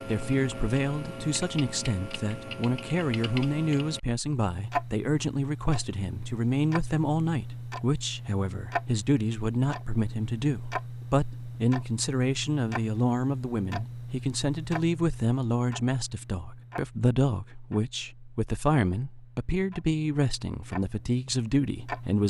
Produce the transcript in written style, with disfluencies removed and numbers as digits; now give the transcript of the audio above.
Their fears prevailed to such an extent that when a carrier whom they knew was passing by, they urgently requested him to remain with them all night, which, however, his duties would not permit him to do. But, in consideration of the alarm of the women, he consented to leave with them a large mastiff dog. The dog, which, with the firemen, appeared to be resting from the fatigues of duty, and was